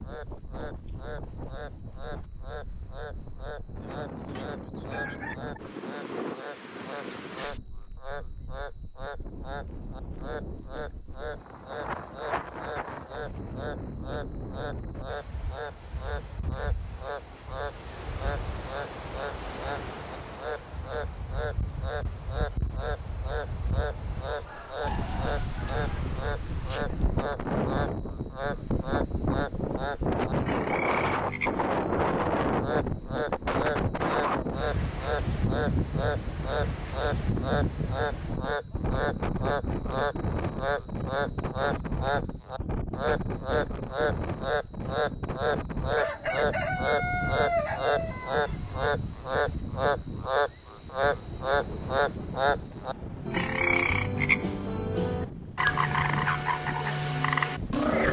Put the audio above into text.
(no speech)